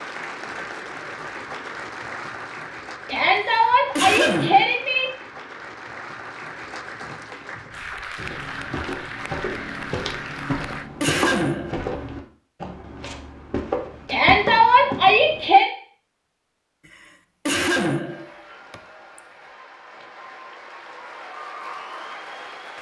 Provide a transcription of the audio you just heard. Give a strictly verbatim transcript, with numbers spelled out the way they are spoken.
Ten dollars? Are you kidding me? Ten dollars? Are you kidding?